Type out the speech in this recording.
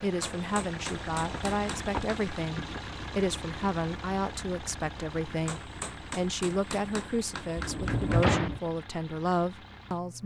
It is from heaven, she thought, but I expect everything. It is from heaven, I ought to expect everything. And she looked at her crucifix with a devotion full of tender love.